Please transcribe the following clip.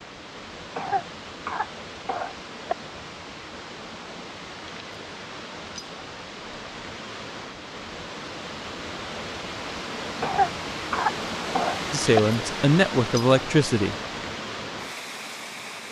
Assailant, a network of electricity.